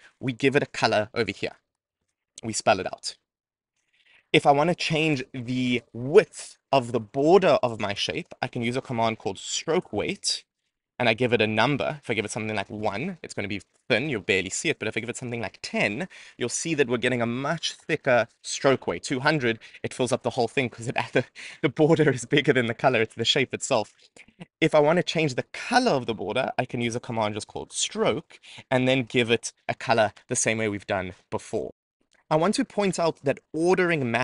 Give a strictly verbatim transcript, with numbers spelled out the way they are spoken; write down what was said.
we give it a color over here. We spell it out. If I want to change the width of the border of my shape, I can use a command called stroke weight, and I give it a number. If I give it something like one, it's going to be thin, you'll barely see it, but if I give it something like ten, you'll see that we're getting a much thicker stroke weight. two hundred, it fills up the whole thing because it, the, the border is bigger than the color, it's the shape itself. If I want to change the color of the border, I can use a command just called stroke, and then give it a color the same way we've done before. I want to point out that ordering matters.